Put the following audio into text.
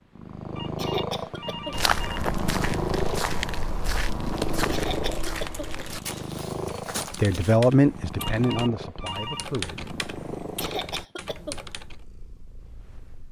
Their development is dependent on the supply of a fluid.